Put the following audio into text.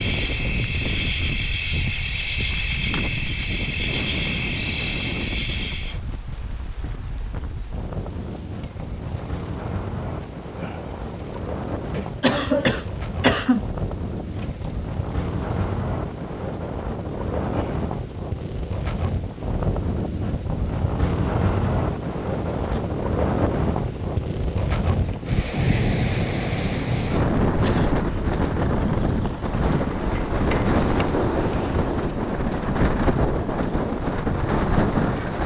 (no speech)